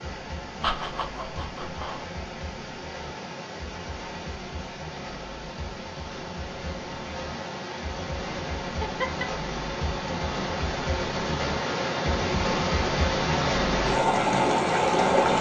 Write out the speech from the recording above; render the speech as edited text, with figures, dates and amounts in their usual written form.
(no speech)